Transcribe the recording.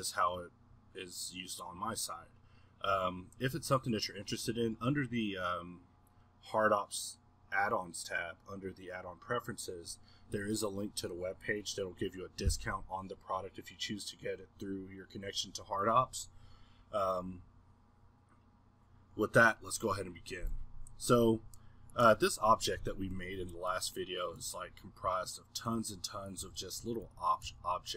is how it is used on my side. If it's something that you're interested in, under the HardOps add-ons tab, under the add-on preferences, there is a link to the web page that will give you a discount on the product if you choose to get it through your connection to HardOps. With that, let's go ahead and begin. So this object that we made in the last video is like comprised of tons and tons of just little objects